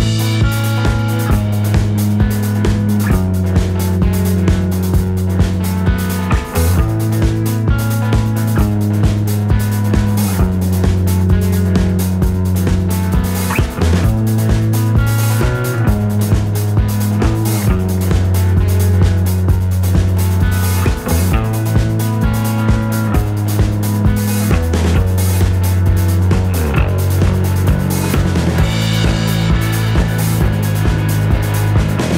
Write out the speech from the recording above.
(no speech)